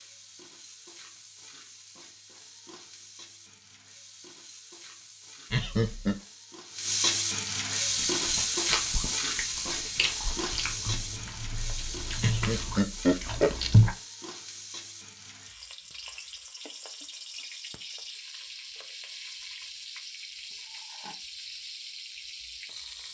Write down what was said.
(no speech)